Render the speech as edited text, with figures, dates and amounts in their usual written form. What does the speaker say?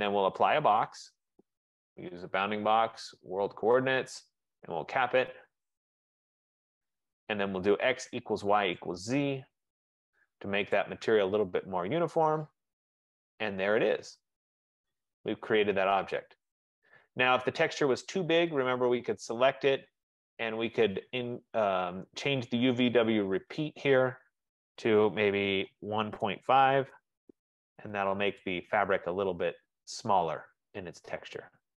Then we'll apply a box. We use a bounding box, world coordinates, and we'll cap it. And then we'll do x equals y equals z to make that material a little bit more uniform. And there it is. We've created that object. Now, if the texture was too big, remember we could select it and we could change the UVW repeat here to maybe 1.5, and that'll make the fabric a little bit smaller in its texture.